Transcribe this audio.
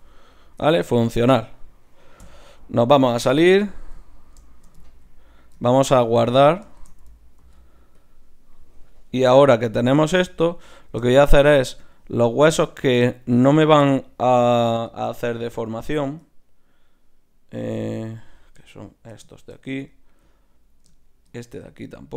¿Vale? Funcionar. Nos vamos a salir. Vamos a guardar. Y ahora que tenemos esto, lo que voy a hacer es los huesos que no me van a hacer deformación, que son estos de aquí, este de aquí tampoco.